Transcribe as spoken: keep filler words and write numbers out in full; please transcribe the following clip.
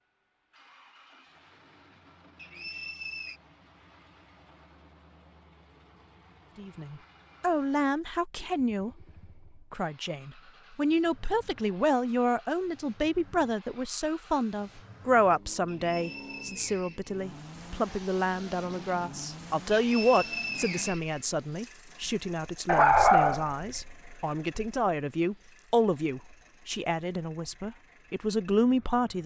Good evening. "Oh, Lamb, how can you?" cried Jane, "when you know perfectly well you're our own little baby brother that we're so fond of." "Grow up some day," said Cyril bitterly, plumping the lamb down on the grass. "I'll tell you what," said the Psammead suddenly, shooting out its long snail's eyes, "I'm getting tired of you. All of you," she added in a whisper. It was a gloomy party